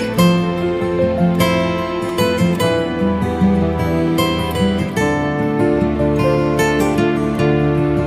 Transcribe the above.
(no speech)